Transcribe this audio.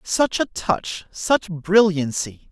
Such a touch, such brilliancy.